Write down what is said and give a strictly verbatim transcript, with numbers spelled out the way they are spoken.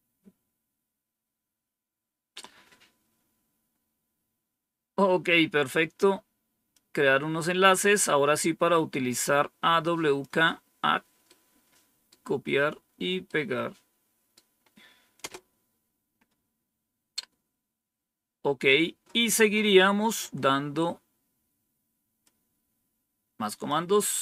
Ok, perfecto. Crear unos enlaces. Ahora sí, para utilizar A W K, A, copiar y pegar. Ok, y seguiríamos dando más comandos.